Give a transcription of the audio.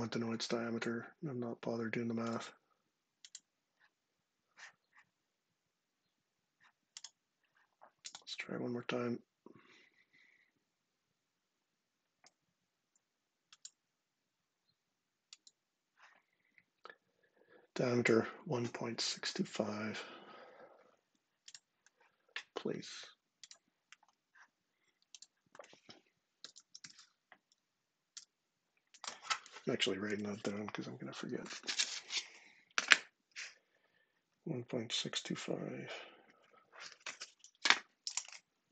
want to know its diameter. I'm not bothered doing the math. Let's try one more time. Diameter 1.625. Place. I'm actually writing that down because I'm going to forget. 1.625.